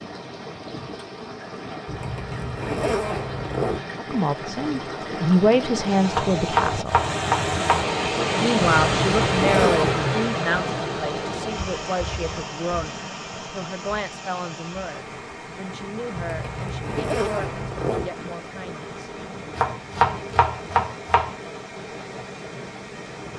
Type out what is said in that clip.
Welcome, Alderson. And he waved his hands toward the castle. Meanwhile, she looked narrowly at the huge mountain place to see who it was she had been groaning, till her glance fell on Zamura. When she knew her, and she began to work with yet more kindness.